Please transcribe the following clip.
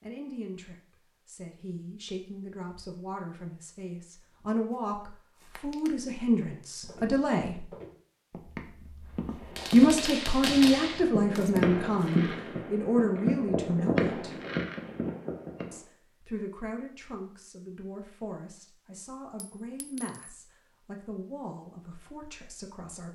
"An Indian trip," said he, shaking the drops of water from his face. "On a walk, food is a hindrance, a delay. You must take part in the active life of mankind in order really to know it." Through the crowded trunks of the dwarf forest, I saw a gray mass like the wall of a fortress across our